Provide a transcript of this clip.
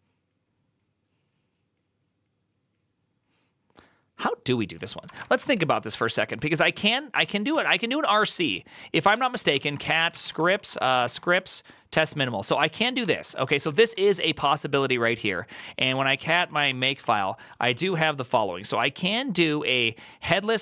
How do we do this one? Let's think about this for a second, because I can do it. I can do an RC. If I'm not mistaken, cat scripts test minimal. So I can do this. Okay, so this is a possibility right here. And when I cat my make file, I do have the following. So I can do a headless